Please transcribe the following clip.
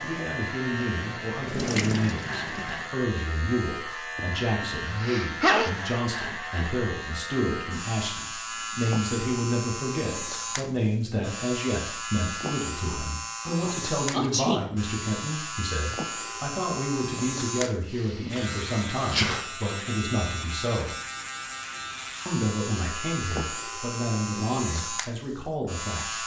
began to feel need for unfamiliar names. Early were Newell and Jackson and Reed and Johnston and Hill and Stewart and Ashton. Names that he would never forget, but names that as yet meant little to him. "I want to tell you goodbye, Mr. Kenton," he said. "I thought we were to be together here at the inn for some time, but it is not to be so. I remember when I came here, but Madame Delaunay has recalled the fact.